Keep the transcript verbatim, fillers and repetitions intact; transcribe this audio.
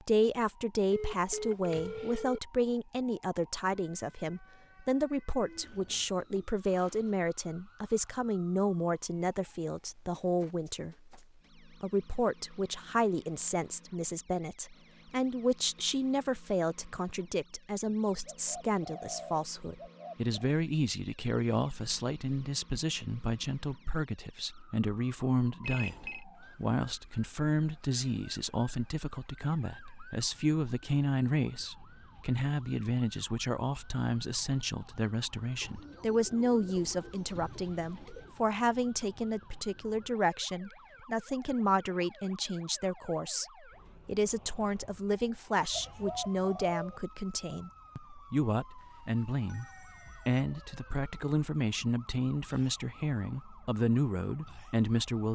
Day after day passed away without bringing any other tidings of him than the report which shortly prevailed in Meryton of his coming no more to Netherfield the whole winter. A report which highly incensed Missus Bennet, and which she never failed to contradict as a most scandalous falsehood. It is very easy to carry off a slight indisposition by gentle purgatives and a reformed diet, whilst confirmed disease is often difficult to combat, as few of the canine race can have the advantages which are oft-times essential to their restoration. There was no use of interrupting them, for having taken a particular direction, nothing can moderate and change their course. It is a torrent of living flesh which no dam could contain. Youatt and Blaine, and to the practical information obtained from Mister Herring of the New Road and Mister William